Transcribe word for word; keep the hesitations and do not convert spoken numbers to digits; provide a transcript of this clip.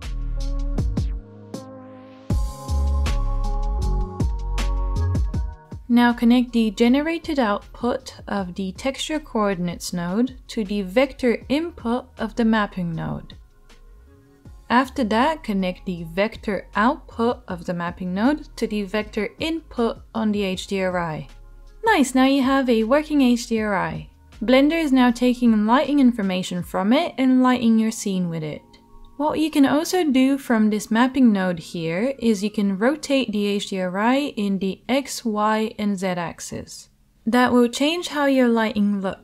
Now connect the generated output of the texture coordinates node to the vector input of the mapping node. After that, connect the vector output of the mapping node to the vector input on the H D R I. Nice, now you have a working H D R I. Blender is now taking lighting information from it and lighting your scene with it. What you can also do from this mapping node here is you can rotate the H D R I in the X, Y, and Z axis. That will change how your lighting looks.